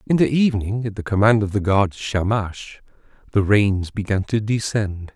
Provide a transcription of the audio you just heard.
In the evening, at the command of the god Shamash, the rains began to descend.